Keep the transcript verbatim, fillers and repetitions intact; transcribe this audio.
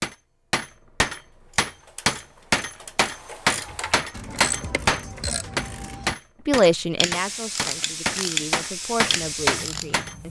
Population and natural strength of the community will proportionably increase.